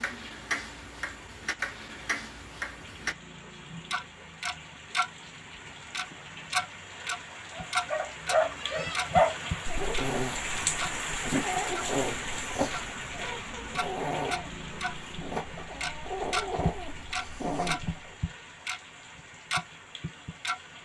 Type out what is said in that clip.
(no speech)